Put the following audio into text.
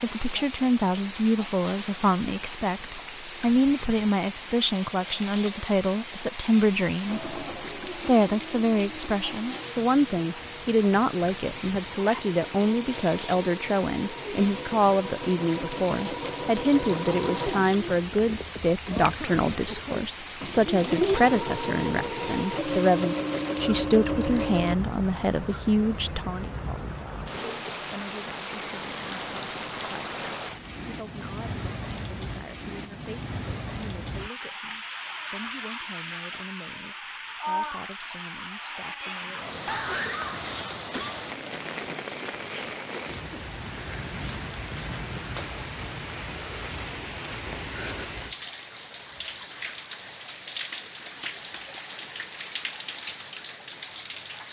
If the picture turns out as beautiful as I fondly expect, I mean to put it in my exhibition collection under the title, A September Dream. There, that's the very expression. For one thing, he did not like it and had selected it only because Elder Trewin, in his call of the evening before, had hinted that it was time for a good, stiff, doctrinal discourse, such as his predecessor in Rexton, the Reverend. She stood with her hand on the head of a huge, tawny collie dog, and Edith was sitting enchanted beside her. He felt an odd uncomfortable desire to lean her face against him and make her look at him. Then he went homeward in a maze. All thought of sermons stopped when they were